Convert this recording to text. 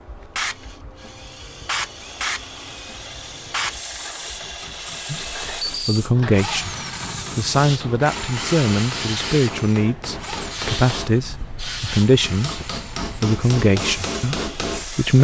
of the congregation. The science of adapting sermons to the spiritual needs, capacities, and conditions of the congregation, which